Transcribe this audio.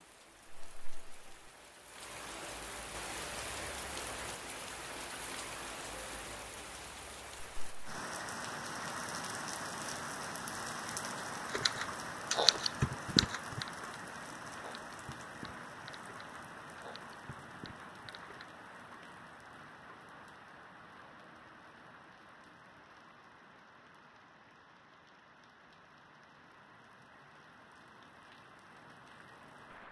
(no speech)